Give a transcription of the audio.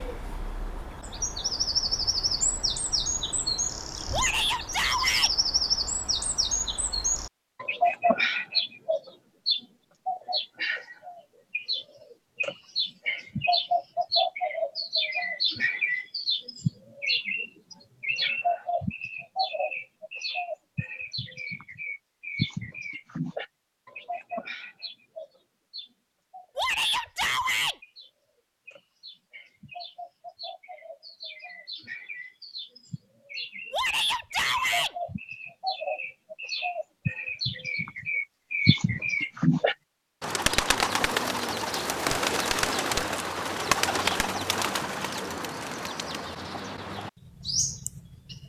(no speech)